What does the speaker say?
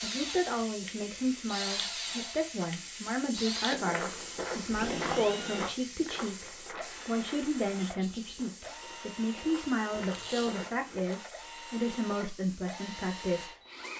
Roasted always makes me smile. Like this one, Marmaduke Argyle. His mouth is full from cheek to cheek. Why should he then attempt to speak? It makes me smile, but still the fact is, it is a most unpleasant practice.